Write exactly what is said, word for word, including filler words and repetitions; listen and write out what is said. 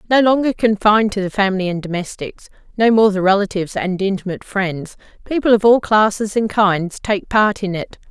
No longer confined to the family and domestics, no more the relatives and intimate friends, people of all classes and kinds take part in it.